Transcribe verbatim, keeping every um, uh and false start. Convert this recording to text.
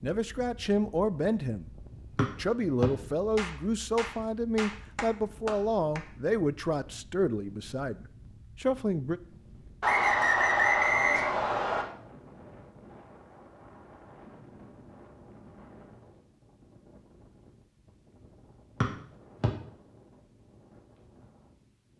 never scratch him or bend him. The chubby little fellows grew so fond of me that before long they would trot sturdily beside me, shuffling brick.